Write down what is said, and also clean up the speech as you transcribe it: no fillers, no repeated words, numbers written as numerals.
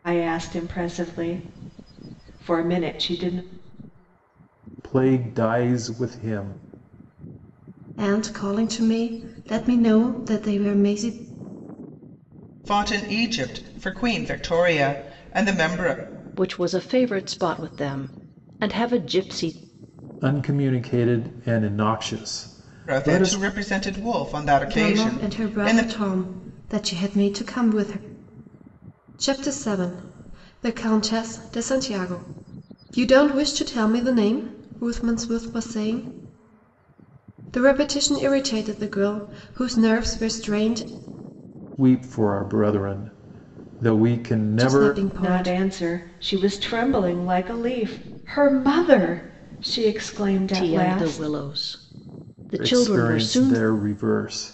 I asked impressively. For a minute she didn't. Plague dies with him. And calling to me, let me know that they were Maisie fought in Egypt for Queen Victoria, and the member which was a favorite spot with them, and have a gypsy uncommunicated and innoxious who represented Wolf on that occasion, Grandma and her brother Tom, that she had made to come with her. Chapter 7. The Countess de Santiago. You don't wish to tell me the name? Ruthmansworth was saying. The repetition irritated the girl, whose nerves were strained. Weep for our brethren, though we can never not answer. She was trembling like a leaf. Her mother! She exclaimed at last. The willows. The children were soon their reverse.